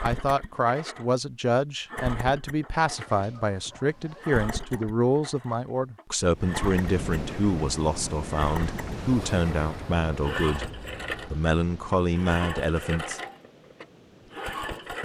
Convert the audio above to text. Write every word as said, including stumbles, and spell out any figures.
I thought Christ was a judge and had to be pacified by a strict adherence to the rules of my order. Serpents were indifferent who was lost or found, who turned out bad or good. The melancholy mad elephants